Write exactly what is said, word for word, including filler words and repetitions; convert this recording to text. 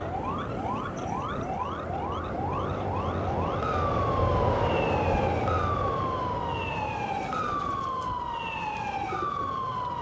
(no speech)